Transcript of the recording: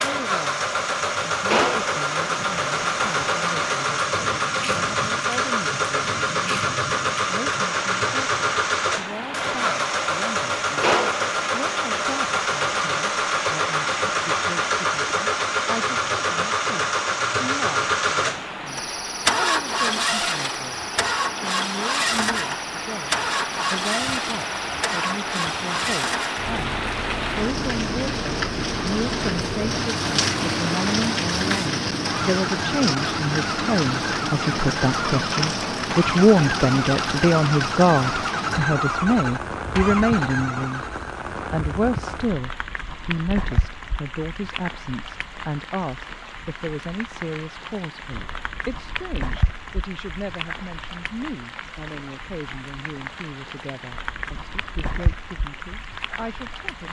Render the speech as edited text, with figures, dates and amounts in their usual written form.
There was a change in his tone as he put that question, which warned Benedek to be on his guard. To her dismay, he remained in the room, and worse still, he noticed her daughter's absence and asked if there was any serious cause for it. "It's strange that he should never have mentioned me on any occasion when you and he were together," he said with great dignity. "I should tell him